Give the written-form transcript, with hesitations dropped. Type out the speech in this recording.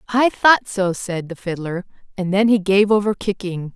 "I thought so," said the fiddler, and then he gave over kicking.